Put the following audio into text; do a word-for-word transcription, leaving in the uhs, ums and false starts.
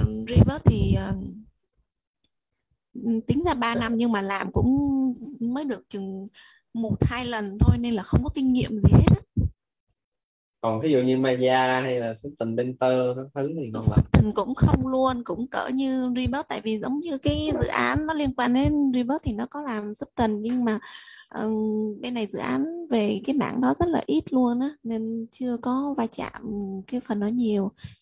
reverse thì uh, tính ra ba năm nhưng mà làm cũng mới được chừng một hai lần thôi nên là không có kinh nghiệm gì hết á. Còn ví dụ như Maya hay là Substance Painter các thứ thì còn Substance cũng không luôn, cũng cỡ như reverse, tại vì giống như cái dự án nó liên quan đến reverse thì nó có làm Substance, nhưng mà um, bên này dự án về cái mảng đó rất là ít luôn á, nên chưa có va chạm cái phần đó nhiều.